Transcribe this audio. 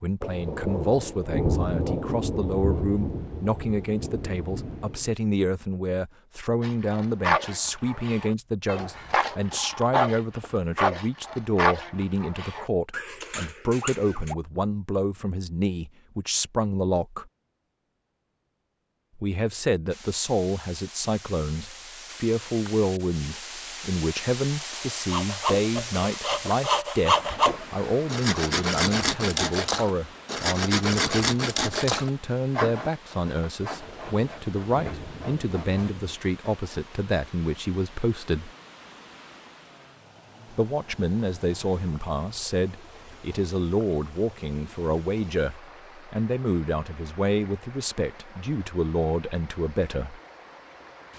Gwynplaine, convulsed with anxiety, crossed the lower room, knocking against the tables, upsetting the earthenware, throwing down the benches, sweeping against the jugs, and striding over the furniture, reached the door leading into the court, and broke it open with one blow from his knee, which sprung the lock. We have said that the soul has its cyclones, fearful whirlwinds, in which heaven, the sea, day, night, life, death, are all mingled in unintelligible horror. On leaving the prison, the procession turned their backs on Ursus, went to the right, into the bend of the street opposite to that in which he was posted. The watchmen, as they saw him pass, said, "It is a lord walking for a wager," and they moved out of his way with the respect due to a lord and to a better.